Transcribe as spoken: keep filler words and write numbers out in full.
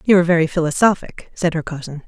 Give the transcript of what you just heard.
"You are very philosophic," said her cousin.